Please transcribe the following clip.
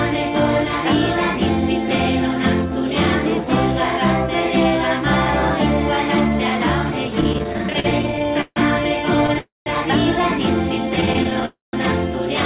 (no speech)